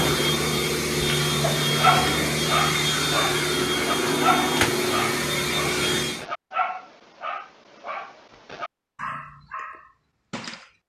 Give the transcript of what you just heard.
(no speech)